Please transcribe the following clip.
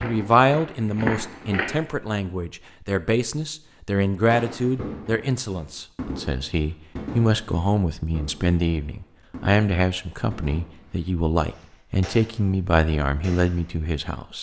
reviled in the most intemperate language their baseness, their ingratitude, their insolence. Says he, you must go home with me and spend the evening. I am to have some company that you will like. And taking me by the arm, he led me to his house.